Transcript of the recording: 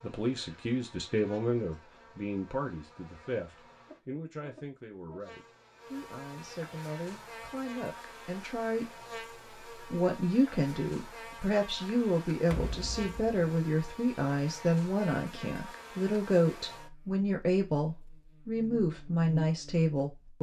The police accused the stablemen of being parties to the theft, in which I think they were right. Said the mother, climb up and try what you can do. Perhaps you will be able to see better with your 3 eyes than 1 eye can. Little goat, when you're able, remove my nice table.